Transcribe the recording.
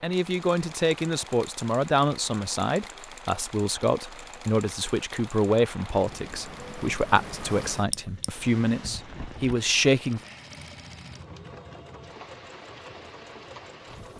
Any of you going to take in the sports tomorrow down at Summerside? Asked Will Scott, in order to switch Cooper away from politics, which were apt to excite him. For a few minutes, he was shaking.